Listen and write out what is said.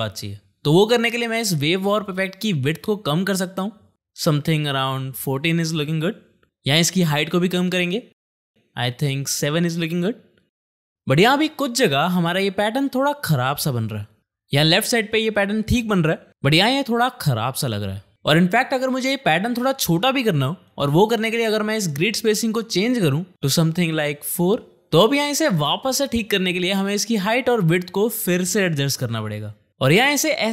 बात चाहिए। तो वो करने के लिए मैं इस वेव वार्प इफेक्ट की विड्थ को कम कर सकता हूँ, something around 14 is looking good. यहाँ इसकी हाइट को भी कम करेंगे, I think 7 is looking good. But यहाँ भी कुछ जगह हमारा ये पैटर्न थोड़ा खराब सा बन रहा है। यहाँ लेफ्ट साइड पे ये पैटर्न ठीक बन रहा है, बट यहाँ ये थोड़ा खराब सा लग रहा है। और इनफैक्ट अगर मुझे ये पैटर्न थोड़ा छोटा भी करना हो, और वो करने के लिए अगर मैं इस ग्रिड स्पेसिंग को चेंज करूँ टू समथिंग लाइक 4, तो अब यहाँ इसे वापस से ठीक करने के लिए हमें इसकी हाइट और विड्थ को फिर से एडजस्ट करना पड़ेगा। और यहाँ इसे